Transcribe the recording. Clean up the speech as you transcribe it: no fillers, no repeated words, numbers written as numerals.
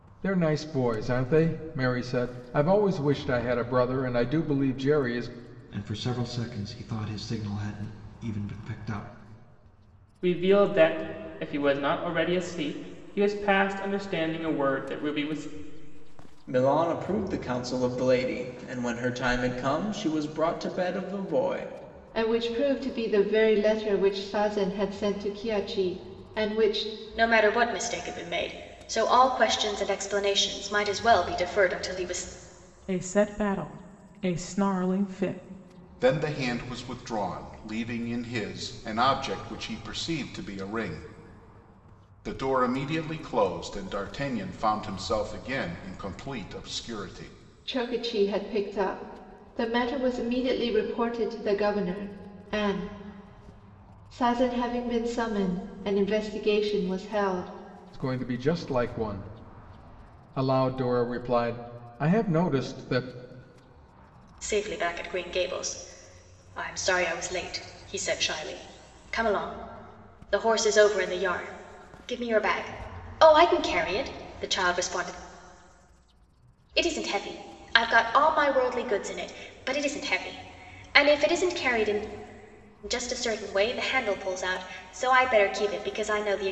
"They're nice boys, aren't they?" Mary said. "I've always wished I had a brother, and I do believe Jerry is—" And for several seconds he thought his signal hadn't even been picked up. Revealed that, if he was not already asleep, he was past understanding a word that Ruby was... Milan approved the counsel of the lady, and when her time had come, she was brought to bed of the boy. And which proved to be the very letter which Sazen had sent to Kiachi, and which... No matter what mistake had been made, so all questions and explanations might as well be deferred until he was... A set battle, a snarling fit. Then the hand was withdrawn, leaving in his an object which he perceived to be a ring. The door immediately closed, and D'Artagnan found himself again in complete obscurity. Chokichi had picked up. The matter was immediately reported to the governor, and, Sazen having been summoned, an investigation was held. It's going to be just like one. Aloud, Dora replied, "I have noticed that..." Safely back at Green Gables. "I'm sorry I was late," he said shyly. "Come along. The horse is over in the yard. Give me your bag." "Oh, I can carry it," the child responded. "It isn't heavy. I've got all my worldly goods in it, but it isn't heavy. And if it isn't carried in just a certain way, the handle pulls out, so I'd better keep it because I know the